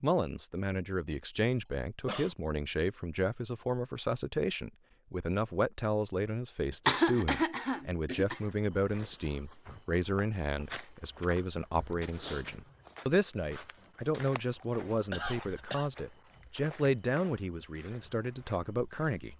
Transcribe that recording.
Mullins, the manager of the Exchange Bank, took his morning shave from Jeff as a form of resuscitation, with enough wet towels laid on his face to stew him, and with Jeff moving about in the steam, razor in hand, as grave as an operating surgeon. This night, I don't know just what it was in the paper that caused it. Jeff laid down what he was reading and started to talk about Carnegie.